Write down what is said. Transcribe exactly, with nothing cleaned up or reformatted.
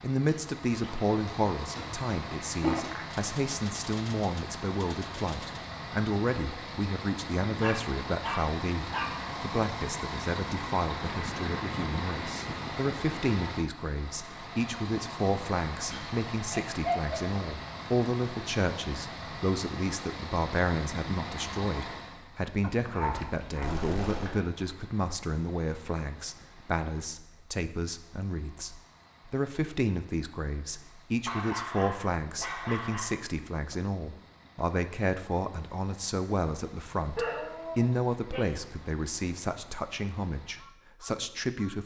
In the midst of these appalling horrors, time, it seems, has hastened still more on its bewildered flight, and already we have reached the anniversary of that foul deed, the blackest that has ever defiled the history of the human race. There are fifteen of these graves, each with its four flags, making sixty flags in all. All the little churches, those at least that the barbarians had not destroyed, had been decorated that day with all that the villagers could muster in the way of flags, banners, tapers, and wreaths. There are fifteen of these graves, each with its four flags, making sixty flags in all. Are they cared for and honoured so well as at the front? In no other place could they receive such touching homage, such tribute of